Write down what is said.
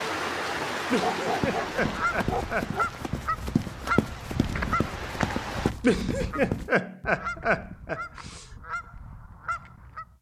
(no speech)